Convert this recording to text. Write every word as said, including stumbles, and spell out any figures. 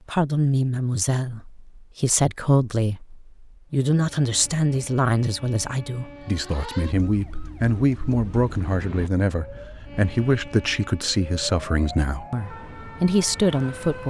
"Pardon me, mademoiselle," he said coldly. "You do not understand these lines as well as I do." These thoughts made him weep, and weep more broken-heartedly than ever, and he wished that she could see his sufferings now. And he stood on the footboard